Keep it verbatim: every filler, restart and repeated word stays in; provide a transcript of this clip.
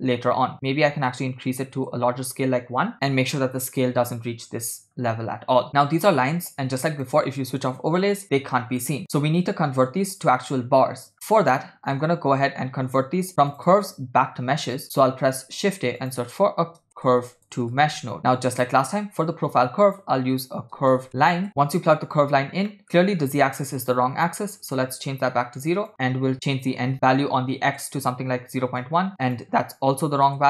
later on. Maybe I can actually increase it to a larger scale like one and make sure that the scale doesn't reach this level at all. Now these are lines, and just like before, if you switch off overlays, they can't be seen. So we need to convert these to actual bars. For that, I'm going to go ahead and convert these from curves back to meshes. So I'll press Shift A and search for a curve to mesh node. Now, just like last time, for the profile curve, I'll use a curve line. Once you plug the curve line in, clearly the z-axis is the wrong axis. So let's change that back to zero, and we'll change the end value on the x to something like zero point one, and that's also the wrong value.